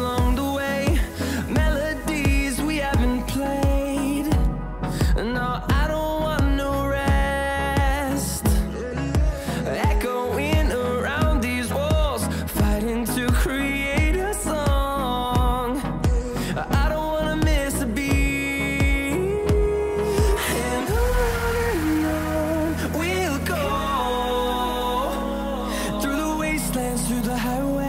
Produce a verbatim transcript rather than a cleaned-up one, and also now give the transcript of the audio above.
along the way, melodies we haven't played. No, I don't want no rest. Echoing around these walls, fighting to create a song. I don't wanna miss a beat. And on and on we'll go, through the wastelands, through the highway.